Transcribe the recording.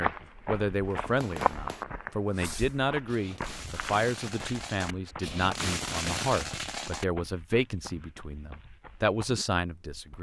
whether they were friendly or not, for when they did not agree, the fires of the two families did not meet on the hearth, but there was a vacancy between them. That was a sign of disagreement.